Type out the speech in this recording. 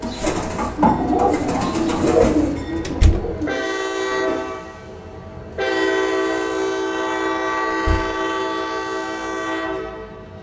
(no speech)